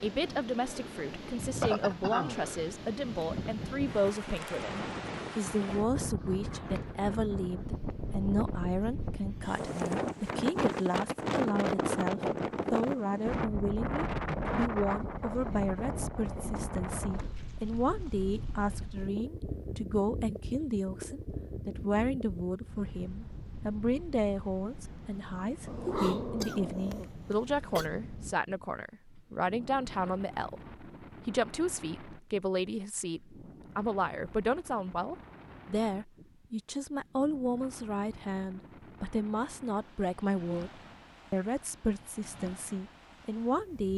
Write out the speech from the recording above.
A bit of domestic fruit consisting of blonde tresses, a dimple, and 3 bows of pink ribbon. Is the worst witch that ever lived, and no iron can cut her. The king at last allowed itself, though rather unwillingly, to be won over by Red's persistency, and one day asked the ring to go and kill the oxen that were in the wood for him, and bring their horns and hides to him in the evening. Little Jack Horner sat in a corner, riding downtown on the L. He jumped to his feet, gave a lady his seat. I'm a liar, but don't it sound well? There, you choose my old woman's right hand, but I must not break my word. By Red's persistency, and one day